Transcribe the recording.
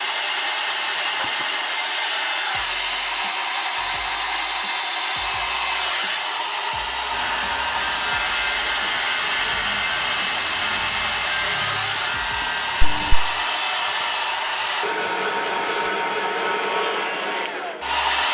(no speech)